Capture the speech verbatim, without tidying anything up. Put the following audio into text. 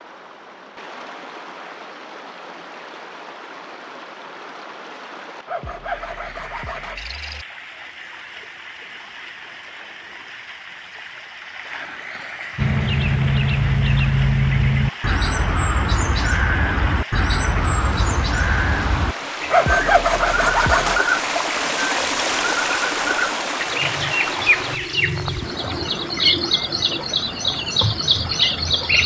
(no speech)